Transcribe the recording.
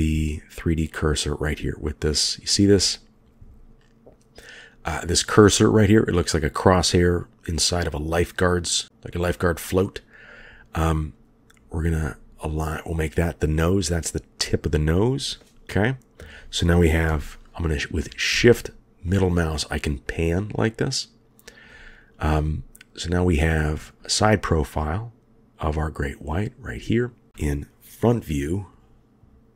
the 3D cursor right here with this. You see this? This cursor right here, it looks like a crosshair inside of a lifeguard's, like a lifeguard float. We're gonna align, we'll make that the nose. That's the tip of the nose. Okay. So now we have, I'm gonna, with shift middle mouse, I can pan like this. So now we have a side profile of our great white right here. In front view,